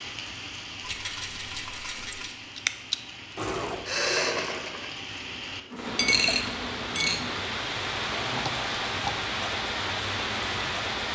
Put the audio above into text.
(no speech)